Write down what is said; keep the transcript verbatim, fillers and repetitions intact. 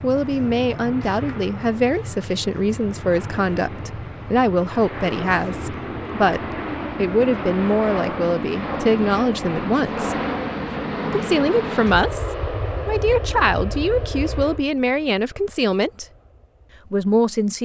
Willoughby may undoubtedly have very sufficient reasons for his conduct, and I will hope that he has. But it would have been more like Willoughby to acknowledge them at once. Concealing it from us? My dear child, do you accuse Willoughby and Marianne of concealment? Was more sincere